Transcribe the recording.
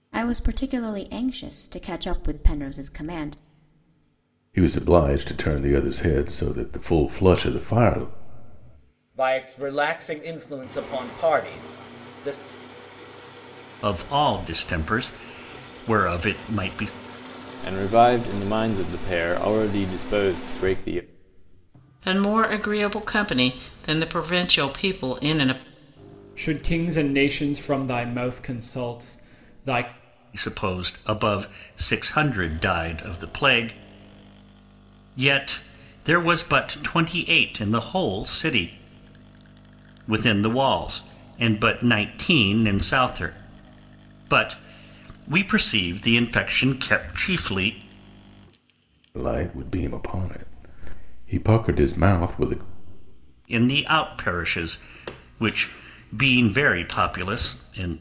I was particularly anxious to catch up with Penrose's command. He was obliged to turn the other's head so that the full flush of the fire... By its relaxing influence upon parties, of all distempers, whereof it might be... And revived in the minds of the pair already disposed to break the... And more agreeable company than the provincial people in and... Should kings and nations from thy mouth consult, thy... Supposed above 600 died of the plague, yet there was but 28 in the whole city within the walls, and but 19 in Southwark. But we perceived the infection kept chiefly... Light would beam upon it. He puckered his mouth with a... In the out-parishes, which, being very populous, and